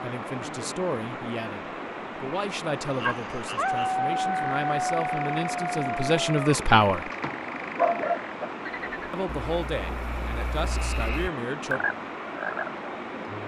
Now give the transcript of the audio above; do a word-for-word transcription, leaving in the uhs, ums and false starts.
Having finished his story, he added, "But why should I tell of other persons' transformations when I myself am an instance of the possession of this power?" Traveled the whole day, and at dusk Skrymir choked.